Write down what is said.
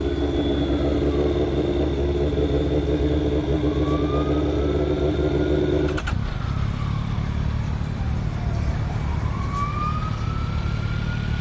(no speech)